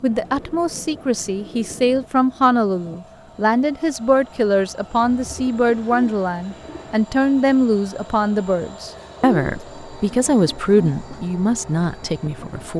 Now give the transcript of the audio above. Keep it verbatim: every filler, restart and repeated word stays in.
With the utmost secrecy, he sailed from Honolulu, landed his bird killers upon the seabird wonderland, and turned them loose upon the birds. However, because I was prudent, you must not take me for a fool.